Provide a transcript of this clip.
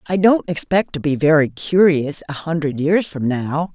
I don't expect to be very curious 100 years from now.